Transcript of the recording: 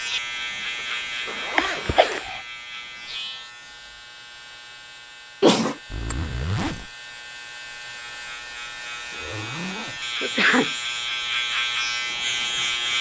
(no speech)